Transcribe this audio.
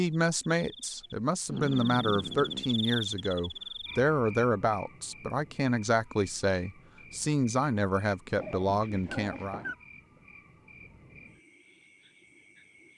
messmates. It must have been the matter of 13 years ago, there or thereabouts, but I can't exactly say, seeing I never have kept a log and can't write.